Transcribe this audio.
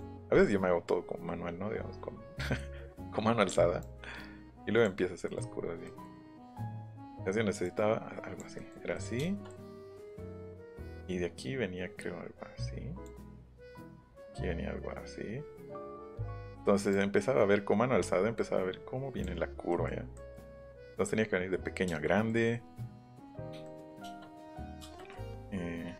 A veces yo me hago todo con manual, ¿no? Digamos, con mano alzada. Y luego empiezo a hacer las curvas bien. Así necesitaba algo así. Era así. Y de aquí venía, creo, algo así. Aquí venía algo así. Entonces empezaba a ver con mano alzada, empezaba a ver cómo viene la curva ya. Entonces tenía que venir de pequeño a grande.